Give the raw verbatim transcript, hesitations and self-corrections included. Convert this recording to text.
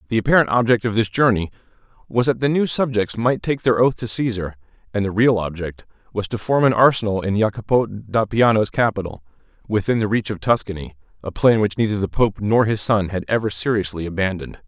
The apparent object of this journey was that the new subjects might take their oath to Caesar, and the real object was to form an arsenal in Jacopo d'Appiano's capital, within the reach of Tuscany, a plan which neither the Pope nor his son had ever seriously abandoned.